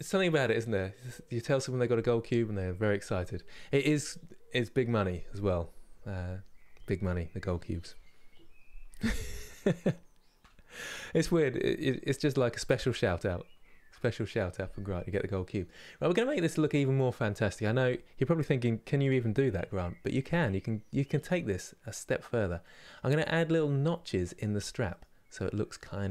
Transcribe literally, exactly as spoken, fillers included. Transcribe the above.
There's something about it, isn't there? You tell someone they got a gold cube and they're very excited. It is, it's big money as well. Uh, big money, the gold cubes. It's weird. It, it, it's just like a special shout out. Special shout out for Grant. You get the gold cube. Right, we're going to make this look even more fantastic. I know you're probably thinking, can you even do that, Grant? But you can. You can. You can take this a step further. I'm going to add little notches in the strap so it looks kind